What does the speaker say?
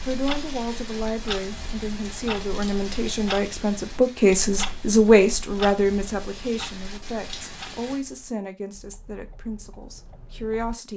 who adorned the walls of a library and then concealed their ornamentation by expensive bookcases, is a waste, or rather a misapplication, of effects, always a sin against aesthetic principles. Curiosity